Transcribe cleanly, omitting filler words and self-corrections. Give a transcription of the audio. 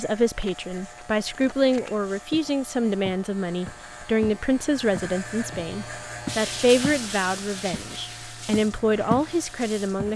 of his patron by scrupling or refusing some demands of money during the prince's residence in Spain, that favorite vowed revenge, and employed all his credit among the